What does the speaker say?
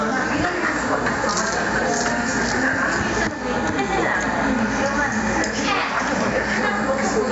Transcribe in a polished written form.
(no speech)